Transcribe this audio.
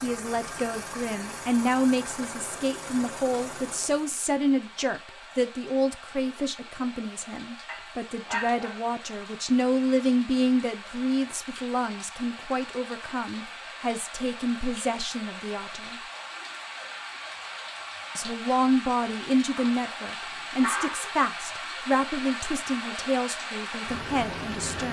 He has let go of Grim, and now makes his escape from the hole with so sudden a jerk that the old crayfish accompanies him. But the dread of water, which no living being that breathes with lungs can quite overcome, has taken possession of the otter. Her long body into the network and sticks fast, rapidly twisting her tail through both ahead and astern.